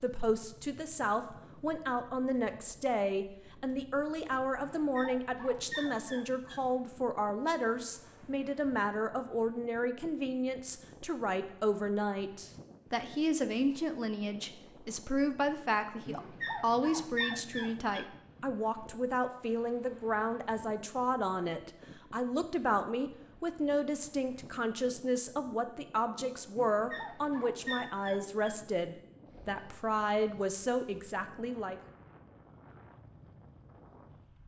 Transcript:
The post to the south went out on the next day, and the early hour of the morning at which the messenger called for our letters made it a matter of ordinary convenience to write overnight. That he is of ancient lineage is proved by the fact that he always breeds true to type. I walked without feeling the ground as I trod on it. I looked about me with no distinct consciousness of what the objects were on which my eyes rested. That pride was so exactly like